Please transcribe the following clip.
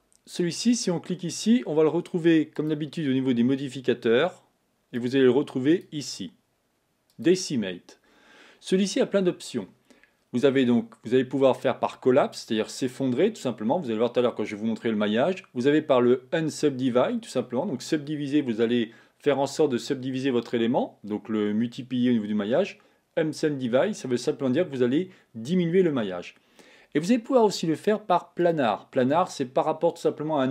Celui-ci, si on clique ici, on va le retrouver comme d'habitude au niveau des modificateurs. Et vous allez le retrouver ici. Decimate. Celui-ci a plein d'options. Vous allez pouvoir faire par collapse, c'est-à-dire s'effondrer tout simplement. Vous allez voir tout à l'heure quand je vais vous montrer le maillage. Vous avez par le unsubdivide tout simplement. Donc subdiviser, vous allez faire en sorte de subdiviser votre élément. Donc le multiplier au niveau du maillage. Unsubdivide, ça veut simplement dire que vous allez diminuer le maillage. Et vous allez pouvoir aussi le faire par planar. Planar, c'est par rapport tout simplement à un